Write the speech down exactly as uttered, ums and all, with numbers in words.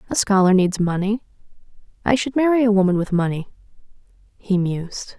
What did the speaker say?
A scholar needs money. I should marry a woman with money, he mused.